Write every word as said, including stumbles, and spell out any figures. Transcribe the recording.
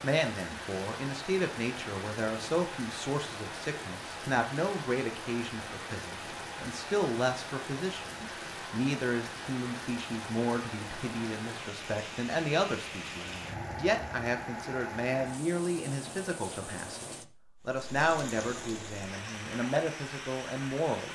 Man, therefore, in a state of nature where there are so few sources of sickness, can have no great occasion for physic, and still less for physicians. Neither is the human species more to be pitied in this respect than any other species. Yet I have considered man merely in his physical capacity. Let us now endeavor to examine him in a metaphysical and moral